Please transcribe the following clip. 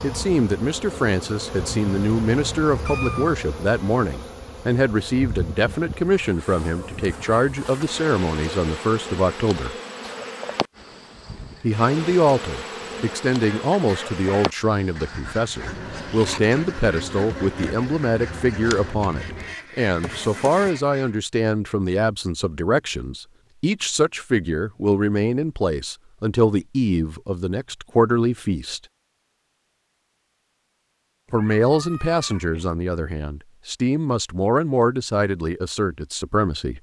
It seemed that Mr. Francis had seen the new minister of public worship that morning and had received a definite commission from him to take charge of the ceremonies on the 1st of October. Behind the altar, extending almost to the old shrine of the confessor, will stand the pedestal with the emblematic figure upon it. And, so far as I understand from the absence of directions, each such figure will remain in place until the eve of the next quarterly feast. For males and passengers, on the other hand, steam must more and more decidedly assert its supremacy.